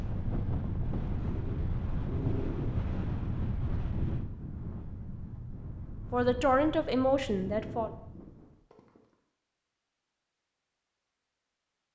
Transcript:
for the torrent of emotion that followed.